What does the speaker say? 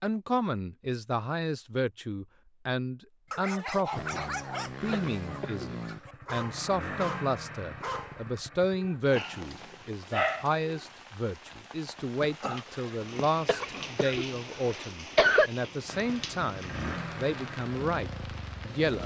Uncommon is the highest virtue, and unprofitable. Beaming is it, and soft of luster. A bestowing virtue is the highest virtue. Is to wait until the last day of autumn, and at the same time they become ripe, yellow,